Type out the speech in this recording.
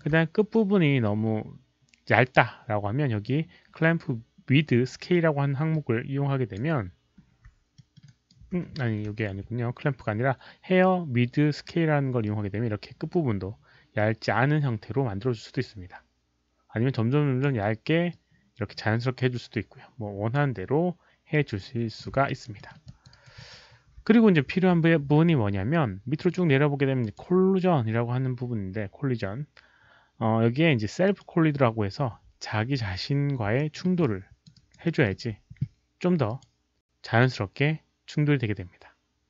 그 다음 끝부분이 너무 얇다라고 하면 여기 clamp with scale이라고 하는 항목을 이용하게 되면 아니 이게 아니군요. 클램프가 아니라 헤어 미드 스케일이라는 걸 이용하게 되면 이렇게 끝부분도 얇지 않은 형태로 만들어 줄 수도 있습니다. 아니면 점점 얇게 이렇게 자연스럽게 해줄 수도 있고요. 뭐 원하는 대로 해 주실 수가 있습니다. 그리고 이제 필요한 부분이 뭐냐면 밑으로 쭉 내려보게 되면 콜루전이라고 하는 부분인데 콜리전 여기에 이제 셀프 콜리드라고 해서 자기 자신과의 충돌을 해줘야지 좀 더 자연스럽게 충돌이 되게 됩니다.